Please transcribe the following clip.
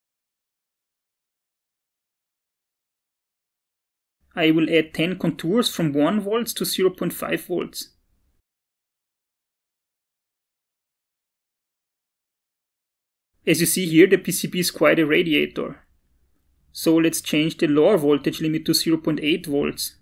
I will add 10 contours from 1 volts to 0.5 volts. As you see here, the PCB is quite a radiator. So let's change the lower voltage limit to 0.8 volts